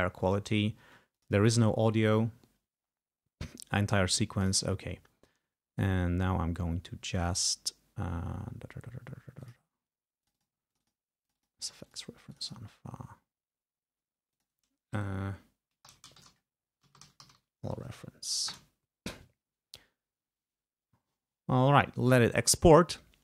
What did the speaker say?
quality. There is no audio. Entire sequence, okay. And now I'm going to just SFX reference on far. All reference. All right, let it export.